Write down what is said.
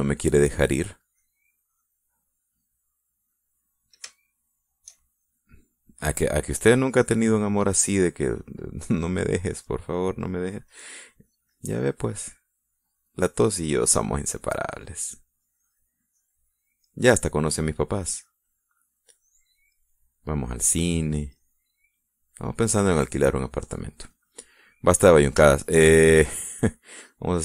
No me quiere dejar ir. A que usted nunca ha tenido un amor así de que no me dejes, por favor, no me dejes. Ya ve pues, la tos y yo somos inseparables. Ya hasta conoce a mis papás. Vamos al cine. Estamos pensando en alquilar un apartamento. Basta de bayuncadas. Vamos a